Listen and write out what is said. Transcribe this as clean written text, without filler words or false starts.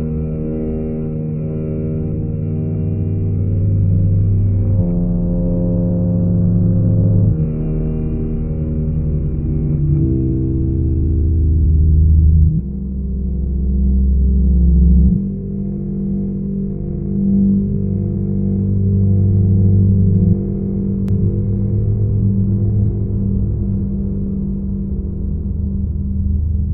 (no speech)